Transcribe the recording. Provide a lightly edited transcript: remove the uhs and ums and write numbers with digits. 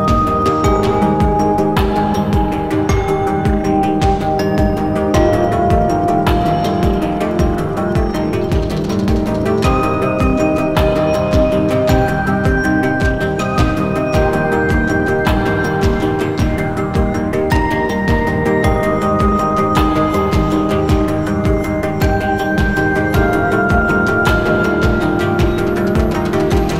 (no speech)